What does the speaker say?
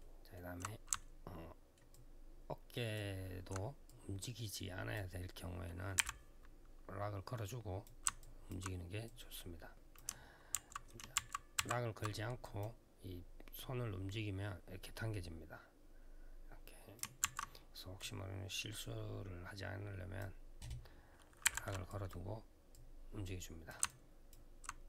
자, 그 다음에 어깨도 움직이지 않아야 될 경우에는 락을 걸어주고 움직이는 게 좋습니다. 락을 걸지 않고 이 손을 움직이면 이렇게 당겨집니다. 이렇게. 그래서 혹시 모르는 실수를 하지 않으려면 락을 걸어두고 움직여줍니다.